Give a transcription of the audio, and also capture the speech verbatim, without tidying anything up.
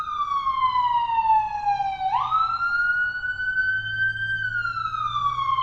(no speech)